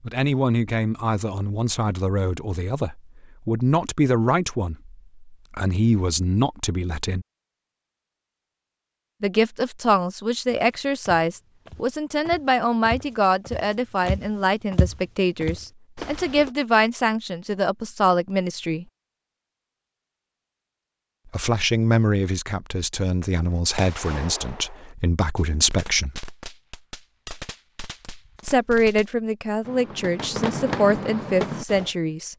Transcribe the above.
but anyone who came either on one side of the road or the other would not be the right one, and he was not to be let in. The gift of tongues which they exercised was intended by Almighty God to edify and enlighten the spectators, and to give divine sanction to the apostolic ministry. A flashing memory of his captors turned the animal's head for an instant in backward inspection. Separated from the Catholic Church since the 4th and 5th centuries,